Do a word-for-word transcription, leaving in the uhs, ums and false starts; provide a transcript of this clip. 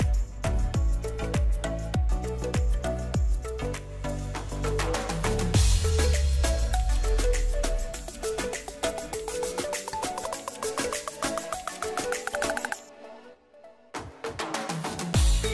(no speech)